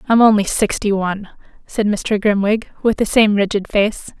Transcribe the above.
"I'm only 61, said Mr. Grimwig, with the same rigid face.